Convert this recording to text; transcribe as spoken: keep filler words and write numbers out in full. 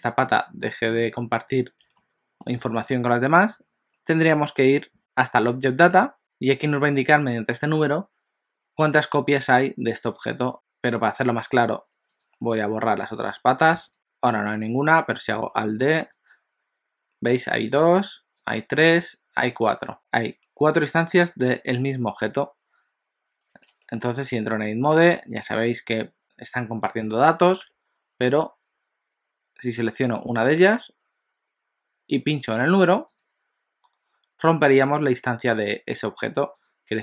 Zapata deje de compartir información con las demás, tendríamos que ir hasta el Object Data y aquí nos va a indicar mediante este número cuántas copias hay de este objeto, pero para hacerlo más claro voy a borrar las otras patas. Ahora no hay ninguna, pero si hago alt D, veis, hay dos, hay tres, hay cuatro. Hay cuatro instancias del mismo objeto. Entonces, si entro en Edit Mode, ya sabéis que están compartiendo datos, pero si selecciono una de ellas y pincho en el número, romperíamos la instancia de ese objeto.